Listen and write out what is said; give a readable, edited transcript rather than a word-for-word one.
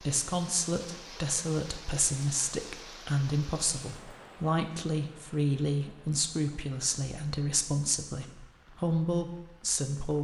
disconsolate, desolate, pessimistic, and impossible. Lightly, freely, unscrupulously, and irresponsibly. Humble, simple,